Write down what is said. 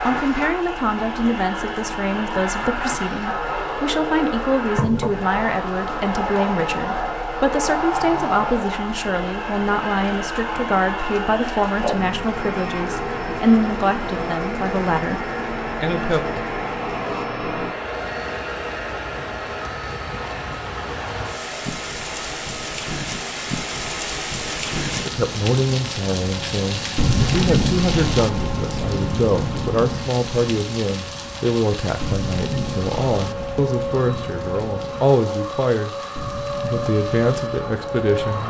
On comparing the conduct and events of this reign with those of the preceding, we shall find equal reason to admire Edward and to blame Richard; but the circumstance of opposition surely will not lie in the strict regard paid by the former to national privileges, and the neglect of them by the latter. Kept moaning and sighing, saying, "If we had 200 guns with us, I would go, but our small party of men, they will attack by night and kill all. Skills of foresters are almost always required." But the advance of the expedition